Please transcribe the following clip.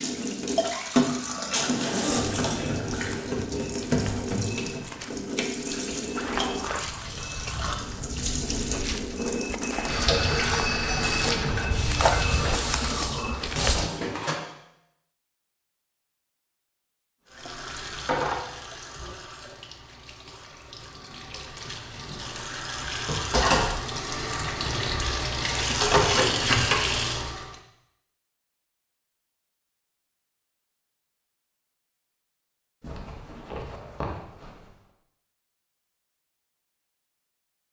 (no speech)